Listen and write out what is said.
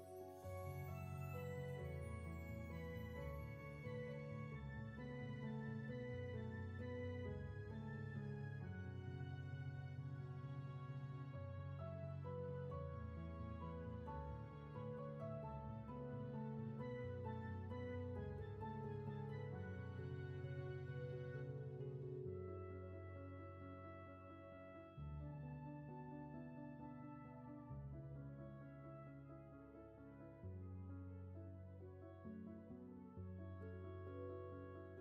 (no speech)